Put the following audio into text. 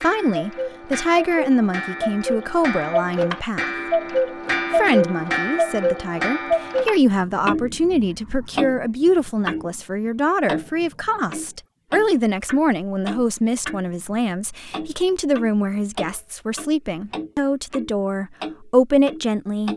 Finally, the tiger and the monkey came to a cobra lying in the path. "Friend monkey," said the tiger, "here you have the opportunity to procure a beautiful necklace for your daughter, free of cost." Early the next morning, when the host missed one of his lambs, he came to the room where his guests were sleeping. Go to the door, open it gently,